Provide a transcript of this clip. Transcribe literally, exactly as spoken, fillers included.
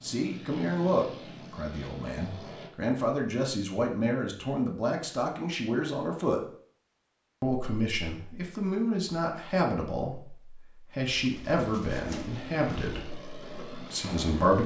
"See, come here and look," cried the old man. "Grandfather Jesse's white mare has torn the black stocking she wears on her foot." "Royal Commission, if the moon is not habitable, has she ever been inhabited?" Citizen Barbicane.